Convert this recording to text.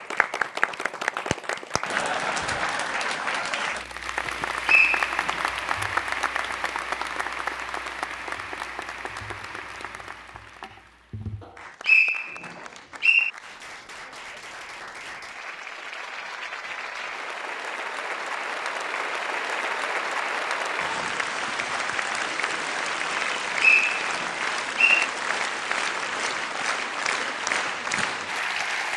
(no speech)